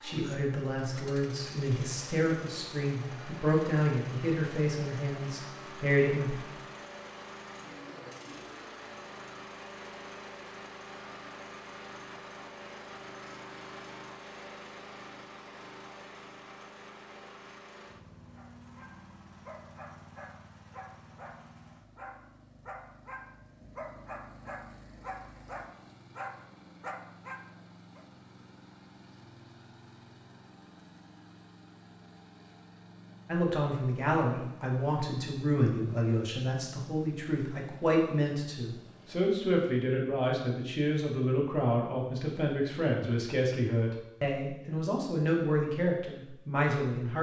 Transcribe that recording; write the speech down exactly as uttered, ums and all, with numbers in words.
She uttered the last words in an hysterical scream that broke down again and hid her face on her hands. Mary didn't... I looked on from the gallery. I wanted to ruin you, Alyosha. That's the holy truth. I quite meant to. So swiftly did it rise that the cheers of the little crowd of Mister Fenwick's friends were scarcely heard. And was also a noteworthy character, miserly and heartless.